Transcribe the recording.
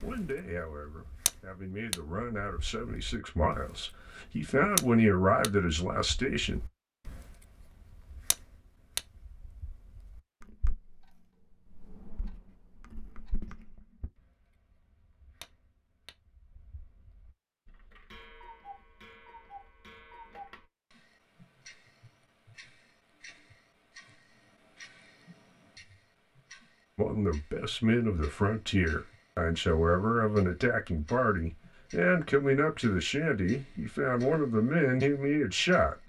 One day, however, having made the run out of 76 miles, he found when he arrived at his last station among the best men of the frontier. Signs, however, of an attacking party, and coming up to the shanty, he found one of the men whom he had shot.